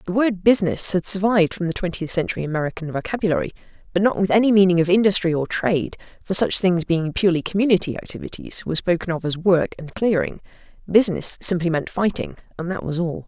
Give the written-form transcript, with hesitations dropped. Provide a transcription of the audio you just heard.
The word business had survived from the 20th century American vocabulary, but not with any meaning of industry or trade, for such things being purely community activities were spoken of as work and clearing. Business simply meant fighting, and that was all.